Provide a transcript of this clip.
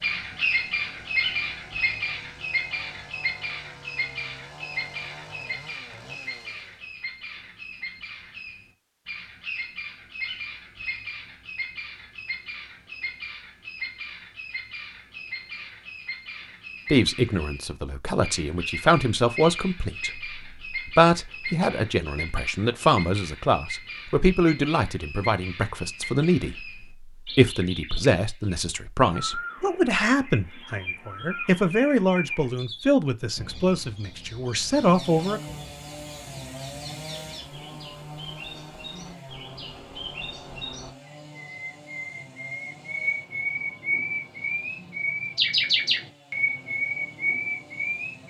Dave's ignorance of the locality in which he found himself was complete, but he had a general impression that farmers as a class were people who delighted in providing breakfasts for the needy. If the needy possessed the necessary price... What would happen, I inquired, if a very large balloon filled with this explosive mixture were set off over a...